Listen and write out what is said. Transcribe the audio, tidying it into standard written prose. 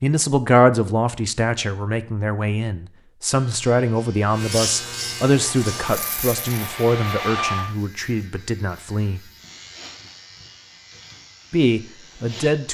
Municipal guards of lofty stature were making their way in, some striding over the omnibus, others through the cut, thrusting before them the urchin who retreated but did not flee. B, a dead